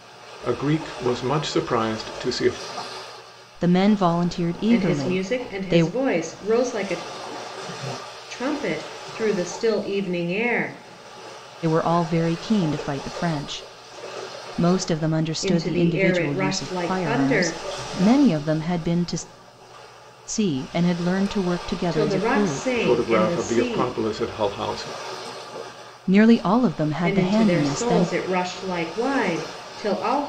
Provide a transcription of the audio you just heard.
A Greek was much surprised to see The men volunteered eagerly. And his music and his voice rose like a trumpet through the still evening air. They were all very keen to fight the French. Most of them understood the individual use of firearms. Many of them had been to sea and had learned to work together as a crew. Photograph of the Acropolis at Hull House. Nearly all of them had the handiness that it rushed like wine till all